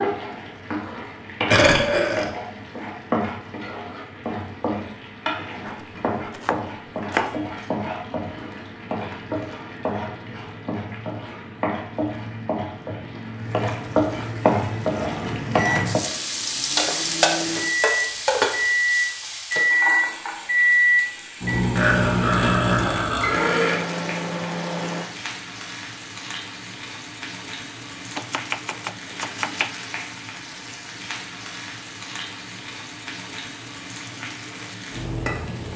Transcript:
(no speech)